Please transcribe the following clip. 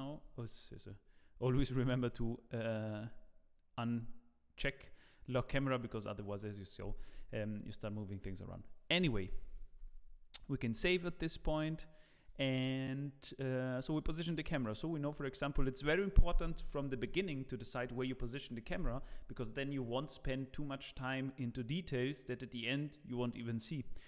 always remember to uncheck lock camera, because otherwise, as you saw, you start moving things around. Anyway, we can save at this point, and so we position the camera. So we know, for example, it's very important from the beginning to decide where you position the camera, because then you won't spend too much time into details that at the end you won't even see.